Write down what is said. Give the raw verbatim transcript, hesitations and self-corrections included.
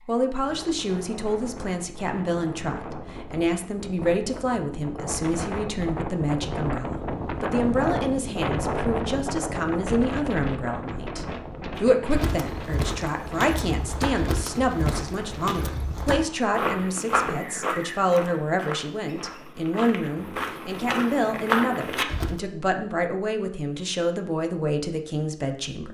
While he polished the shoes, he told his plans to Captain Bill and Trot, and asked them to be ready to fly with him as soon as he returned with the magic umbrella. But the umbrella in his hands proved just as common as any other umbrella might. "Do it quick then," urged Trot, "for I can't stand these snub-noses much longer." Placed Trot and her six pets, which followed her wherever she went, in one room, and Captain Bill in another, and took Button-Bright away with him to show the boy the way to the king's bedchamber.